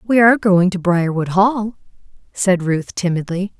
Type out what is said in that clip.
"We are going to Briarwood Hall," said Ruth timidly.